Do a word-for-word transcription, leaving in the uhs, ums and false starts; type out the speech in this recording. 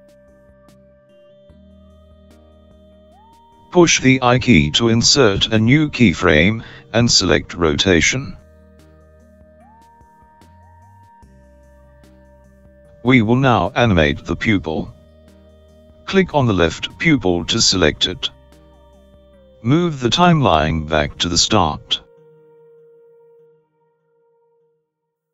Push the I key to insert a new keyframe, and select Rotation. We will now animate the pupil. Click on the left pupil to select it. Move the timeline back to the start.